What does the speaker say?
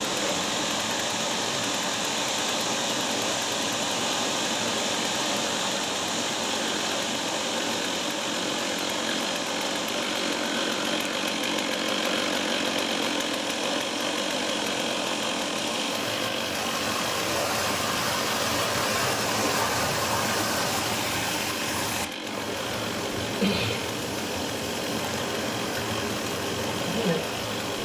(no speech)